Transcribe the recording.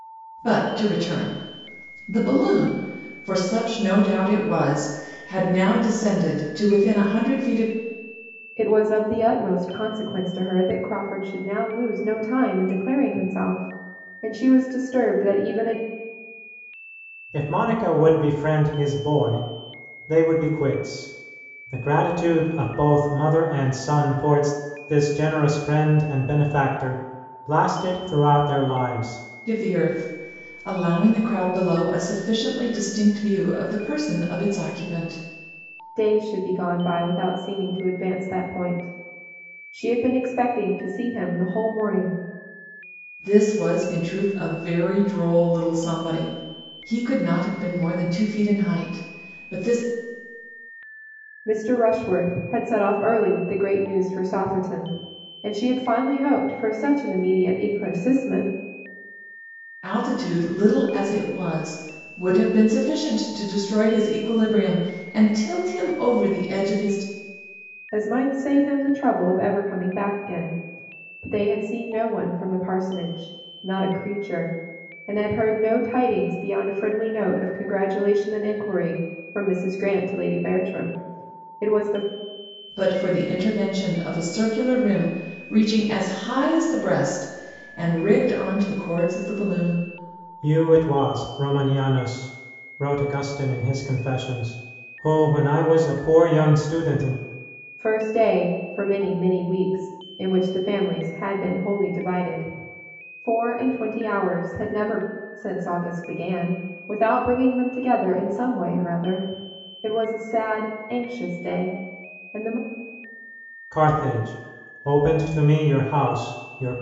But to return. The balloon, for such no doubt it was, had now descended to within 100 feet of... It was of the utmost consequence to her that Crawford should now lose no time in declaring himself, and she was disturbed that if Monica would befriend his boy, they would be quits. The gratitude of both mother and son towards this generous friend and benefactor lasted throughout their lives. Of the earth, allowing the crowd below a sufficiently distinct view of the person of its occupant. Days should be gone by without seeming to advance that point. She had been expecting to see him the whole morning. This was, in truth, a very droll little somebody. He could not have been more than 2 feet in height, but this... Mr. Rushworth had set off early with the great news for Sotherton, and she had fondly hoped for such an immediate éclaircissement. Altitude, little as it was, would have been sufficient to destroy his equilibrium and tilt him over the edge of his... as might save them the trouble of ever coming back again. But they had seen no one from the parsonage, not a creature, and had heard no tidings beyond a friendly note of congratulation and inquiry from Mrs. Grant to Lady Bertram. It was but for the intervention of a circular rim reaching as high as the breast and rigged onto the cords of the balloon. You it was, Romanianus, wrote Augustine in his Confessions, who, when I was a poor young student first day for many, many weeks, in which the families had been wholly divided. 24 hours had never, since August began, without bringing them together in some way or other. It was a sad, anxious day, and Carthage, opened to me your house, your